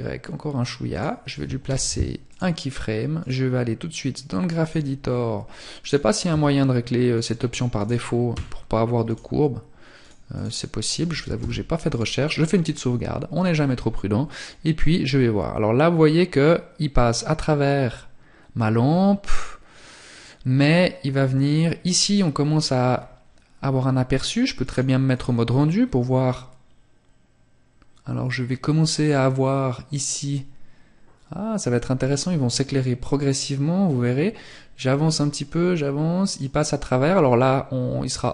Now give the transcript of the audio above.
encore un chouïa, je vais lui placer un keyframe, je vais aller tout de suite dans le Graph Editor. Je ne sais pas s'il y a un moyen de régler cette option par défaut pour pas avoir de courbe. C'est possible, je vous avoue que j'ai pas fait de recherche. Je fais une petite sauvegarde, on n'est jamais trop prudent, et puis je vais voir. Alors là, vous voyez que il passe à travers ma lampe, mais il va venir ici. On commence à avoir un aperçu. Je peux très bien me mettre au mode rendu pour voir. Alors je vais commencer à avoir ici. Ah, ça va être intéressant, ils vont s'éclairer progressivement, vous verrez. J'avance un petit peu, j'avance, il passe à travers. Alors là, il sera